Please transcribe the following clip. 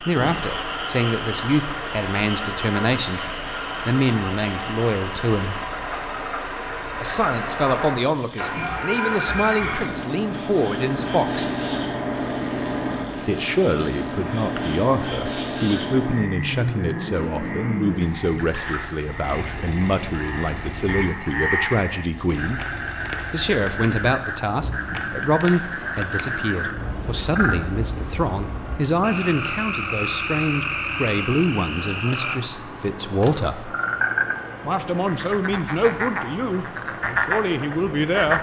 Thereafter, seeing that this youth had a man's determination, the men remained loyal to him. A silence fell upon the onlookers, and even the smiling prince leaned forward in his box. It surely could not be Arthur, who was opening and shutting it so often, moving so restlessly about, and muttering like the soliloquy of a tragedy queen. The sheriff went about the task, but Robin had disappeared, for suddenly amidst the throng, his eyes had encountered those strange grey-blue ones of Mistress Fitzwalter. Master Monceux means no good to you. Surely he will be there.